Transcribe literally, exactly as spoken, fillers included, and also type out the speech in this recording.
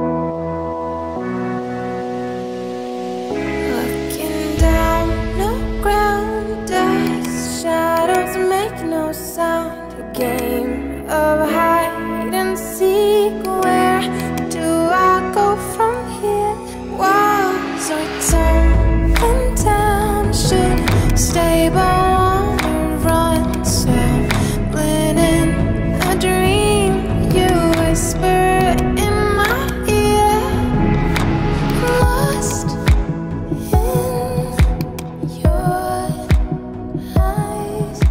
Looking down, no ground, dust, shadows make no sound. A game of hide and seek. Where do I go from here? Walls are tumbling down, should stay but wanna run. Stumbling in a dream, you whisper in my ear. Lost in your eyes.